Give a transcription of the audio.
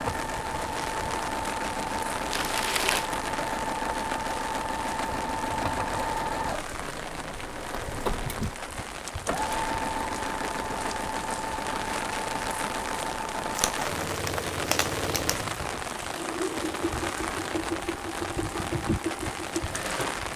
(no speech)